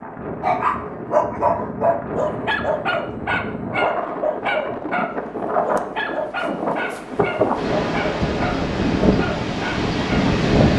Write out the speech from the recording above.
(no speech)